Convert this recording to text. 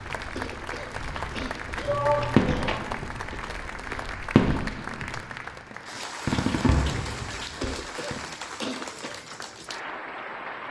(no speech)